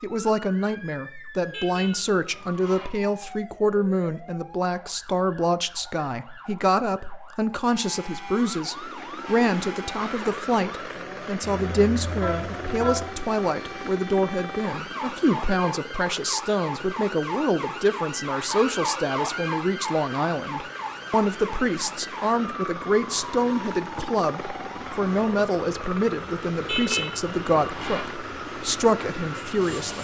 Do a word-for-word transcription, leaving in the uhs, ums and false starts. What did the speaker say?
It was like a nightmare, that blind search under the pale three-quarter moon and the black, star-blotched sky. He got up, unconscious of his bruises, ran to the top of the flight, and saw the dim square of palest twilight where the door had been. A few pounds of precious stones would make a world of difference in our social status when we reached Long Island. One of the priests, armed with a great stone-headed club, for no metal is permitted within the precincts of the God Crook, struck at him furiously.